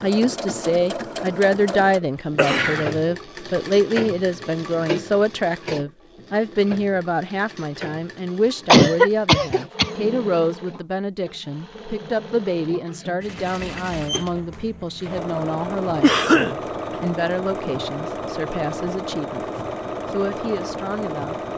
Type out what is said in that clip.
I used to say I'd rather die than come back here to live, but lately it has been growing so attractive. I've been here about half my time and wished I were the other half." Kate arose with the benediction, picked up the baby, and started down the aisle among the people she had known all her life. In better locations surpasses achievements. So if he is strong enough,